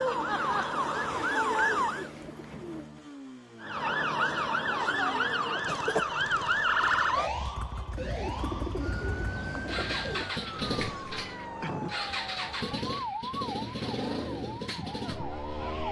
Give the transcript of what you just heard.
(no speech)